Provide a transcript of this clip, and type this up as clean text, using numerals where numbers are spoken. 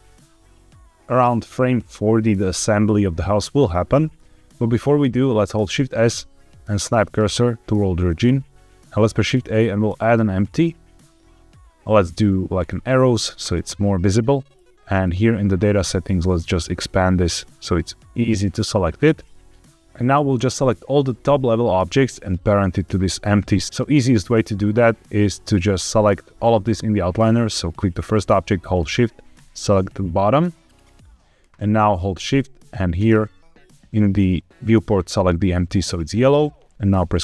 Around frame 40, the assembly of the house will happen. But before we do, let's hold Shift S and snap cursor to roll the region. Now let's press Shift A and we'll add an empty. Let's do like an arrows so it's more visible. And here in the data settings, let's just expand this so it's easy to select it. And now we'll just select all the top level objects and parent it to this empty. So easiest way to do that is to just select all of this in the outliner. So click the first object, hold Shift, select the bottom, and now hold Shift, and here in the viewport select the empty so it's yellow, and now press